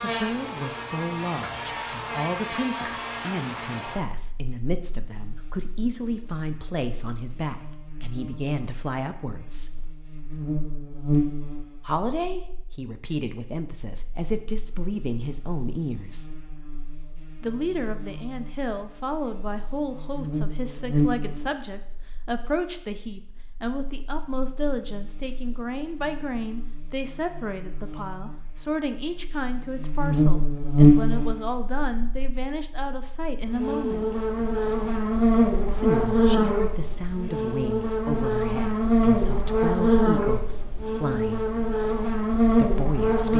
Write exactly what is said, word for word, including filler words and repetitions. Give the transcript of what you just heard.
The bird was so large that all the princess and princess in the midst of them could easily find place on his back, and he began to fly upwards. "Holiday?" he repeated with emphasis, as if disbelieving his own ears. The leader of the ant hill, followed by whole hosts of his six-legged subjects, approached the heap, and with the utmost diligence, taking grain by grain, they separated the pile, sorting each kind to its parcel, and when it was all done, they vanished out of sight in a moment. Soon she heard the sound of wings over her head and saw twelve eagles flying. The buoyant